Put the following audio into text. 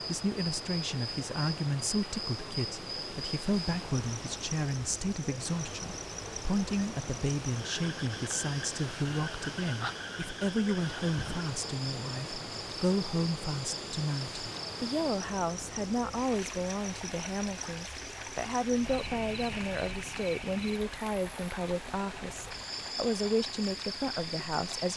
This new illustration of his argument so tickled Kit that he fell backward in his chair in a state of exhaustion. Pointing at the baby and shaking his sides till he rocked again. If ever you went home fast in your life, go home fast tonight. The Yellow House had not always belonged to the Hamiltons, but had been built by a governor of the state when he retired from public office. It was a wish to make the front of the house as